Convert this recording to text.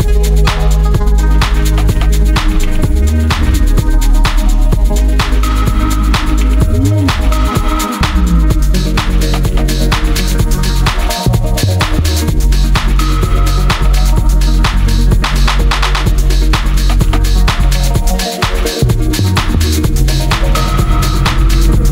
(no speech)